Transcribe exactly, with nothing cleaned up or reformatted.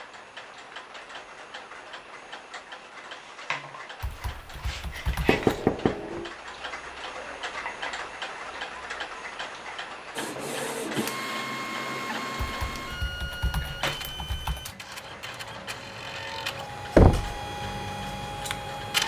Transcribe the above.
(no speech)